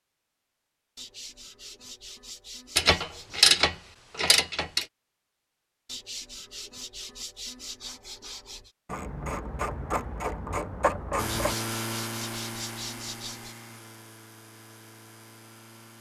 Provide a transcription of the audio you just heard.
(no speech)